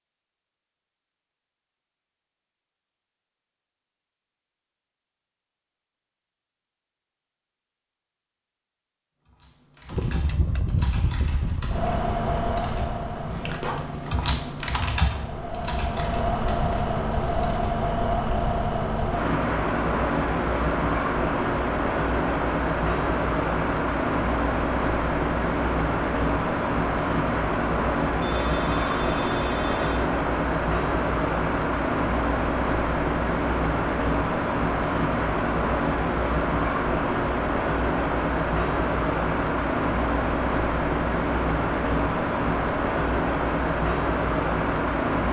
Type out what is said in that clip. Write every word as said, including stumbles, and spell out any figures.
(no speech)